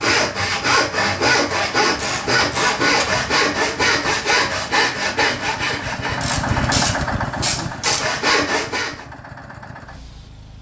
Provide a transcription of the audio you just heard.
(no speech)